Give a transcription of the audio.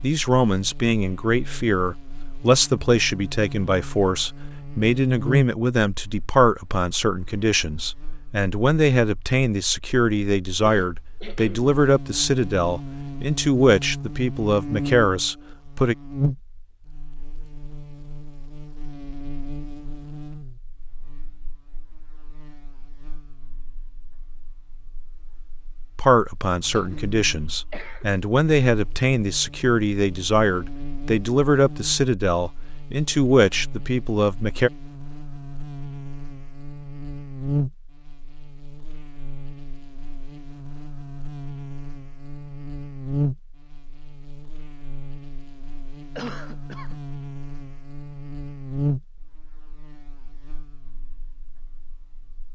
These Romans, being in great fear, lest the place should be taken by force, made an agreement with them to depart upon certain conditions. And when they had obtained the security they desired, they delivered up the citadel, into which the people of Machaerus put a part upon certain conditions. And when they had obtained the security they desired, they delivered up the citadel, into which the people of Machaerus